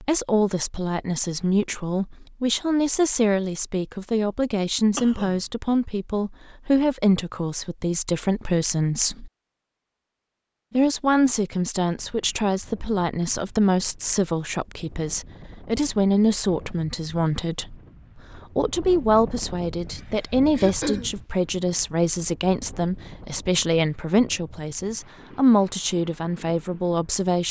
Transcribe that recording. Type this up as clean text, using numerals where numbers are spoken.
As all this politeness is mutual, we shall necessarily speak of the obligations imposed upon people who have intercourse with these different persons. There is one circumstance which tries the politeness of the most civil shopkeepers. It is when an assortment is wanted. Ought to be well persuaded that any vestige of prejudice raises against them, especially in provincial places, a multitude of unfavourable observations.